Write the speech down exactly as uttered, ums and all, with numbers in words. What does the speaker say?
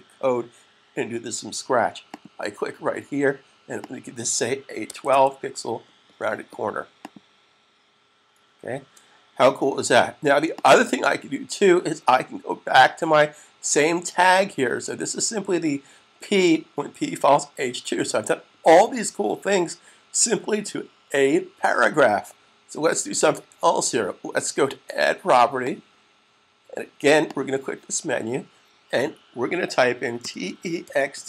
code and do this from scratch. I click right here and I'm going to give this, say, a twelve pixel rounded corner. Okay, how cool is that? Now the other thing I can do too is I can go back to my same tag here. So this is simply the P when P follows H two. So I've done all these cool things simply to a paragraph. So let's do something else here. Let's go to Add Property. And again, we're going to click this menu and we're going to type in text